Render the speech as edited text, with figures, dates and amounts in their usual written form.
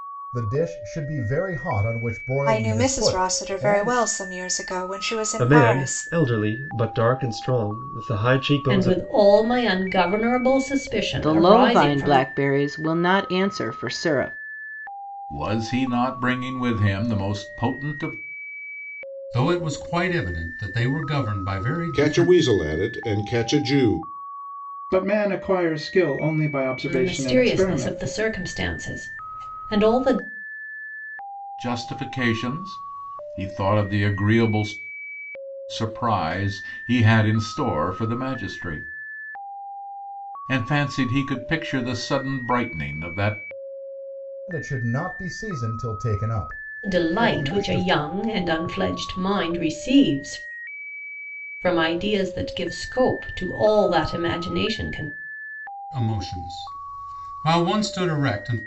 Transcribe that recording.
The dish should be very hot on which broiled meat is put. I knew Mrs. Rossiter very well some years ago when she was in Paris. A man, elderly, but dark and strong, with the high cheekbones and with all my ungovernable suspicion. The low-vine blackberries will not answer for syrup. Was he not bringing with him the most potent of... Though it was quite evident that they were governed by very... Catch a weasel at it, and catch a Jew. But man acquires skill only by observation and experiment. The mysteriousness of the circumstances, and all the... justifications. He thought of the agreeable surprise he had in store for the magistrate, and fancied he could picture the sudden brightening of that... It should not be seasoned till taken up. Delight which a young and unfledged mind receives from ideas that give scope to all that imagination can... Emotions. While one stood erect and